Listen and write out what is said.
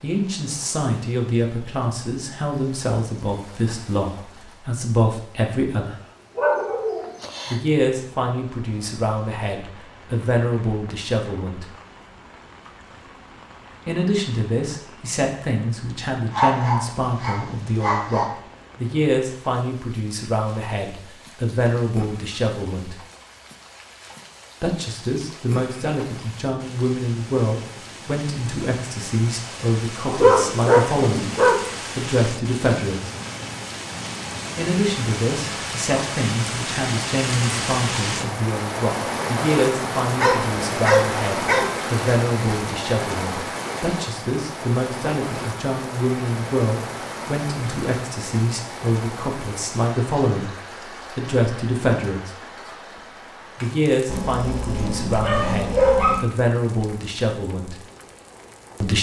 The ancient society of the upper classes held themselves above this law, as above every other. The years finally produced around the head a venerable dishevelment. In addition to this, he said things which had the genuine sparkle of the old rock. The years finally produced around the head a venerable dishevelment. Duchesses, the most delicate and charming women in the world, went into ecstasies over couplets like the following, addressed to the Federals. In addition to this, he said things which had the genuine sparkle of the old rock. The years finally produced around the head a venerable dishevelment. Duchesses, the most delicate and charming women in the world, went into ecstasies over couplets like the following, addressed to the Federals. The years finally produced around the head a venerable dishevelment.